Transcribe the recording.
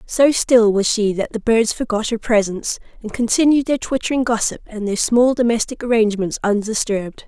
So still was she that the birds forgot her presence, and continued their twittering gossip and their small domestic arrangements undisturbed.